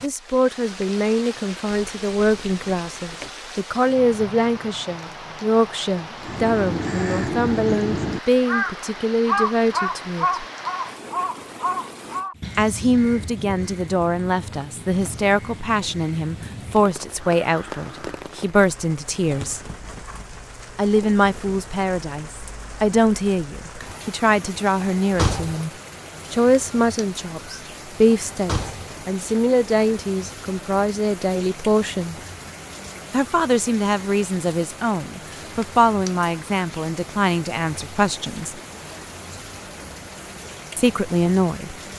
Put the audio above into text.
This sport has been mainly confined to the working classes. The colliers of Lancashire, Yorkshire, Durham and Northumberland being particularly devoted to it. As he moved again to the door and left us, the hysterical passion in him forced its way outward. He burst into tears. I live in my fool's paradise. I don't hear you. He tried to draw her nearer to him. Choice mutton chops, beef steaks, and similar dainties comprise their daily portion. Her father seemed to have reasons of his own for following my example and declining to answer questions. Secretly annoyed,